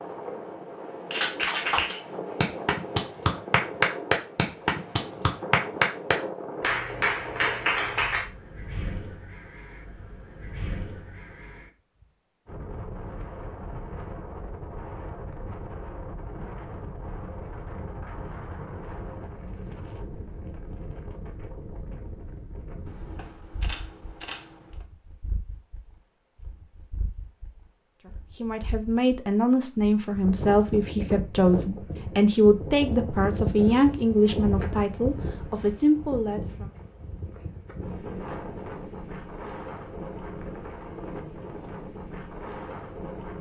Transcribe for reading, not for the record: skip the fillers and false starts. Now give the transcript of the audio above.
He might have made an honest name for himself if he had chosen, and he would take the parts of a young Englishman of title, of a simple lad from